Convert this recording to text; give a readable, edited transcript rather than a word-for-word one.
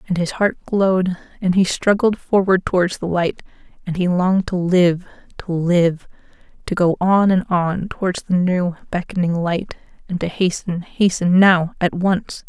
and his heart glowed, and he struggled forward towards the light, and he longed to live, to go on and on towards the new beckoning light, and to hasten now, at once.